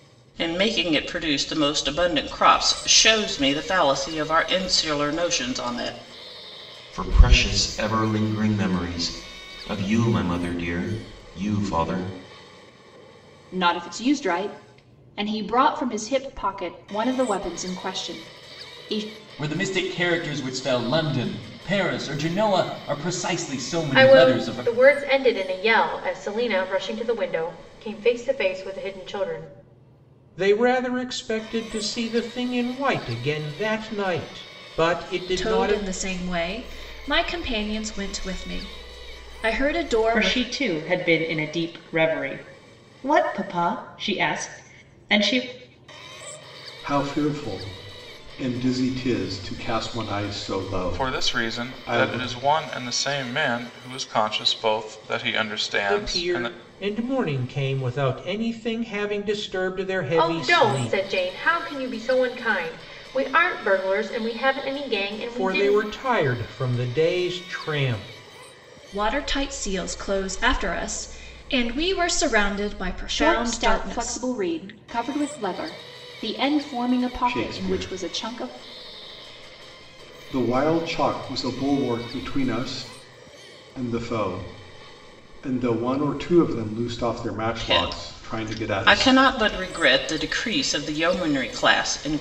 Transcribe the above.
in making it produce the most abundant crops shows me the fallacy of our insular notions on that. For precious, ever-lingering memories of you, my mother dear, you, father. Not if it's used right. And he brought from his hip pocket one of the weapons in question. Where the mystic characters which spell London, Paris, or Genoa are precisely so many letters of... The words ended in a yell as Selina, rushing to the window, came face to face with the hidden children. They rather expected to see the thing in white again that night, but it did not... Toad in the same way, my companions went with me. I heard a door... For she too had been in a deep reverie. What, Papa? She asked, and she... How fearful and dizzy 'tis to cast one eye so low. For this reason, that it is one and the same man who is conscious both that he understands and morning came without anything having disturbed their heavy sleep. Oh, don't, said Jane. How can you be so unkind? We aren't burglars, and we haven't any gang, and For they were tired from the day's tramp. Watertight seals closed after us, and we were surrounded by profound stout, darkness. Flexible reed, covered with leather, the end forming a pocket in which was a chunk of... The wild chalk was a bulwark between us and the foe. And though one or two of them loosed off their matchlocks, trying to get at us... I cannot but regret the decrease of the yeomanry class in